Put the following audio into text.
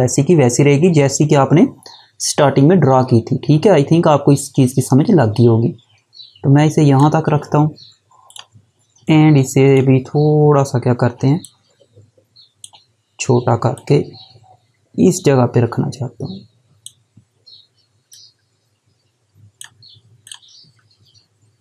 वैसी की वैसी रहेगी जैसी कि आपने स्टार्टिंग में ड्रा की थी। ठीक है, आई थिंक आपको इस चीज़ की समझ लग गई होगी। तो मैं इसे यहाँ तक रखता हूँ एंड इसे भी थोड़ा सा क्या करते हैं, छोटा करके इस जगह पे रखना चाहता हूँ।